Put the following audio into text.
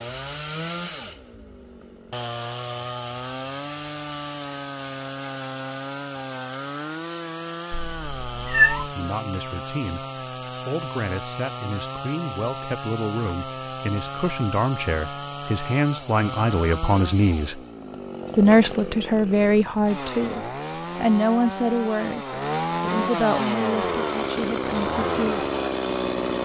Monotonous routine. Old Grannis sat in his clean, well-kept little room, in his cushioned armchair, his hands lying idly upon his knees. The nurse looked at her very hard too, and no one said a word, but Isabel only looked as if she had come to see.